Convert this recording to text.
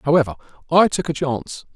However, I took a chance.